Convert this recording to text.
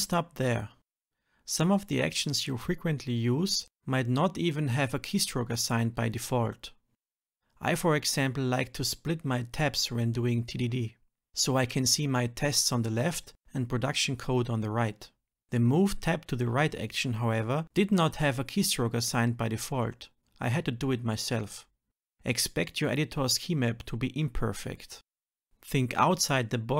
stop there. Some of the actions you frequently use might not even have a keystroke assigned by default. I, for example, like to split my tabs when doing TDD, so I can see my tests on the left and production code on the right. The move tab to the right action, however, did not have a keystroke assigned by default. I had to do it myself. Expect your editor's key map to be imperfect. Think outside the box